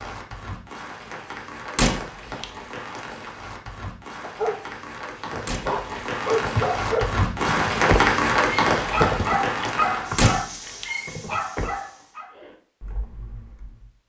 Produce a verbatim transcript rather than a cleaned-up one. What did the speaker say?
(no speech)